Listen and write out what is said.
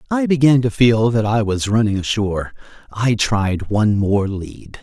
I began to feel that I was running ashore. I tried one more lead.